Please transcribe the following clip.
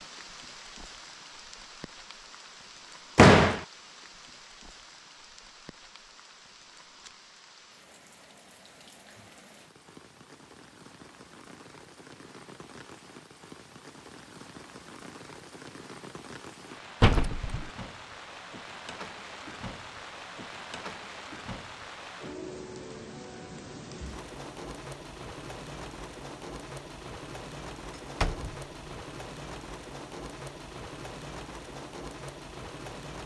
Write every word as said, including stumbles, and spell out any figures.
(no speech)